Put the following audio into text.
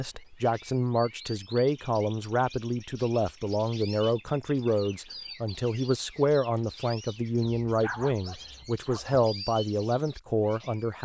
Jackson marched his gray columns rapidly to the left along the narrow country roads until he was square on the flank of the Union right wing, which was held by the 11th Corps under